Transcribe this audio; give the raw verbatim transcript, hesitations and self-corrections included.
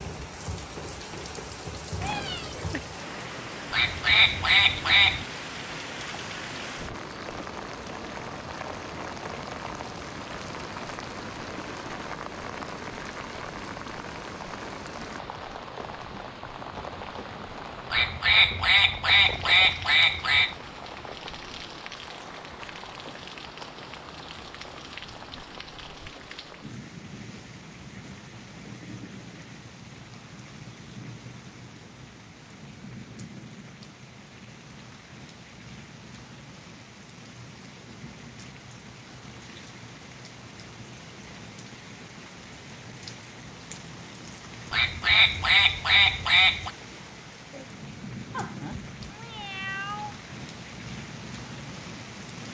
(no speech)